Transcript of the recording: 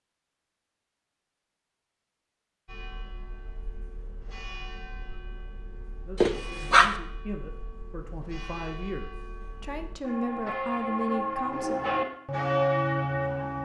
This is in it for 25 years. Trying to remember all the many concerts.